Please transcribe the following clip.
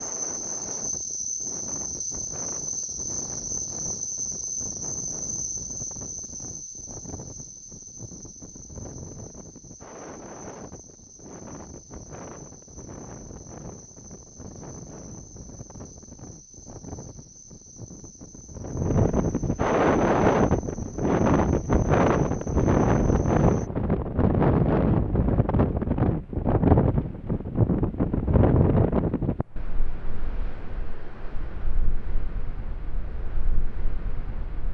(no speech)